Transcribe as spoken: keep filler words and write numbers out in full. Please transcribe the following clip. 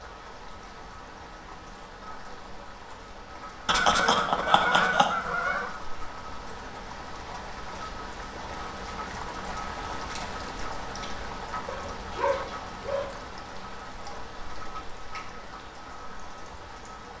(no speech)